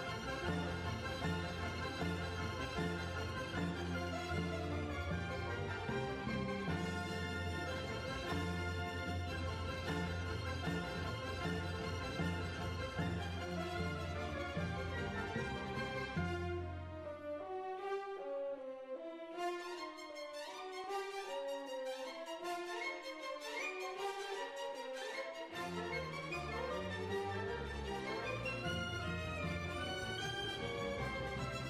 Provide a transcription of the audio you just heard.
(no speech)